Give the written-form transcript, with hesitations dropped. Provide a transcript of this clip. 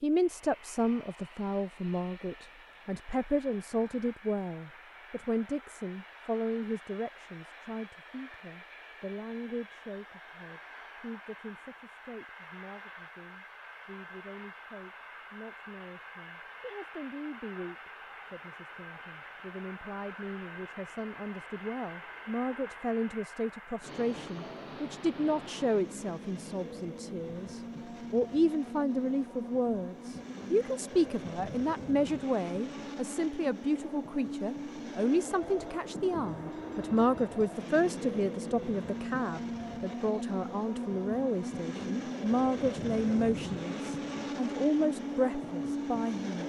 He minced up some of the fowl for Margaret, and peppered and salted it well, but when Dixon, following his directions, tried to feed her, the languid shake of head proved that in such a state as Margaret was in, food would only choke, not nourish her. "He must indeed be weak," said Mrs. Thornton, with an implied meaning which her son understood well. Margaret fell into a state of prostration, which did not show itself in sobs and tears, or even find the relief of words. "You can speak of her in that measured way, as simply a beautiful creature, only something to catch the eye." But Margaret was the first to hear the stopping of the cab that brought her aunt from the railway station. Margaret lay motionless and almost breathless by him.